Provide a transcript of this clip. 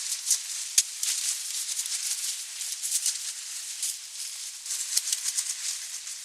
(no speech)